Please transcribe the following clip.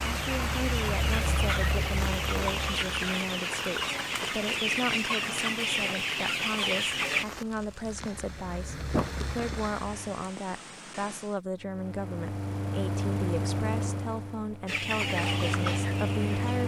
After a party at Next over diplomatic relations with the United States, but it was not until December 7th that Congress, acting on the President's advice, declared war also on that vassal of the German government, AT&T express, telephone, and telegraph business of the entire